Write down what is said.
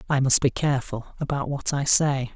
I must be careful about what I say.